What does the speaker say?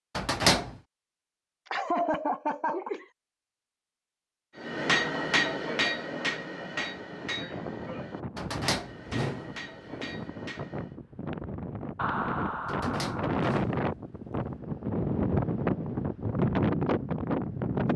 (no speech)